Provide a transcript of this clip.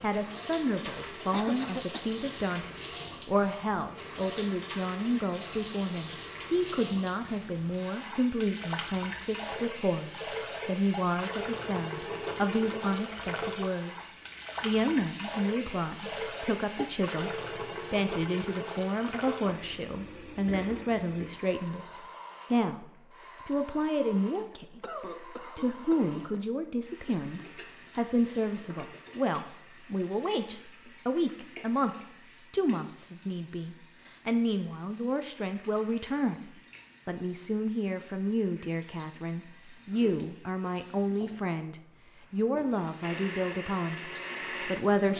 Had a thunderbolt fallen at the feet of Dante, or hell opened its yawning gulf before him, he could not have been more completely transfixed with horror than he was at the sound of these unexpected words. The young man, in reply, took up the chisel, bent it into the form of a horseshoe, and then as readily straightened it. Now, to apply it in your case, to whom could your disappearance have been serviceable? Well, we will wait. A week, a month, 2 months if need be, and meanwhile your strength will return. Let me soon hear from you, dear Catherine. You are my only friend. Your love I do build upon, but whether